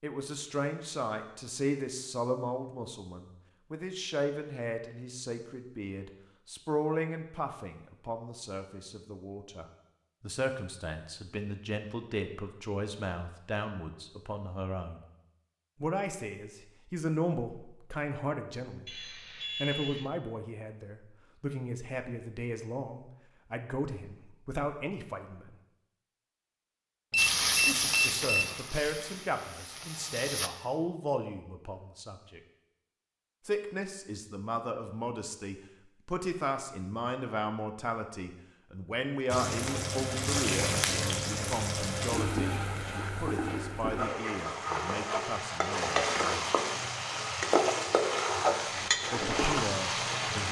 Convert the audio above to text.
It was a strange sight to see this solemn old Mussulman, with his shaven head and his sacred beard, sprawling and puffing upon the surface of the water. The circumstance had been the gentle dip of Troy's mouth downwards upon her own. What I say is, he's a noble, kind-hearted gentleman, and if it was my boy he had there, looking as happy as the day is long, I'd go to him, without any fighting men. This is to serve the parents and governors instead of a whole volume upon the subject. Thickness is the mother of modesty, putteth us in mind of our mortality, and when we are in the full career of pomp and jollity, she pulleth us by the ear and maketh us know.